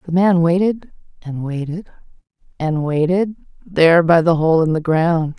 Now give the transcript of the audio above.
The man waited and waited and waited there by the hole in the ground.